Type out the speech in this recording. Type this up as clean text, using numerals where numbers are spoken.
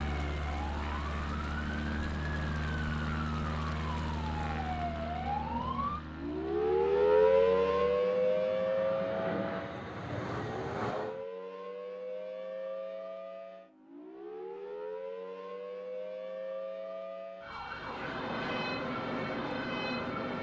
(no speech)